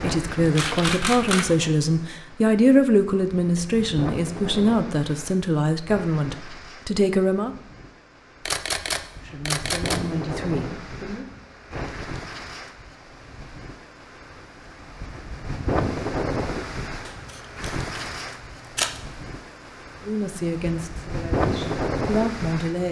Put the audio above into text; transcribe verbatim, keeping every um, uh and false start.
It is clear that quite apart from socialism, the idea of local administration is pushing out that of centralized government. To take a remark? nineteen ninety-three. Lunacy against civilization without more delay.